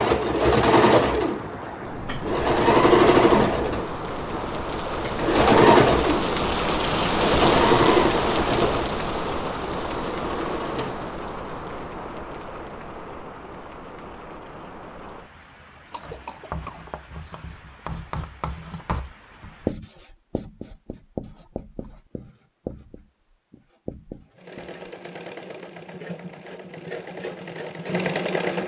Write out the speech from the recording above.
(no speech)